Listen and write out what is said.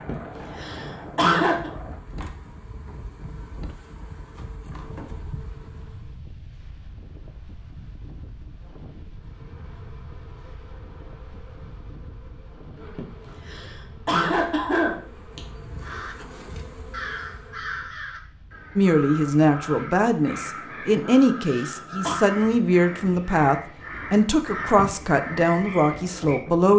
Merely his natural badness. In any case, he suddenly veered from the path and took a cross cut down the rocky slope below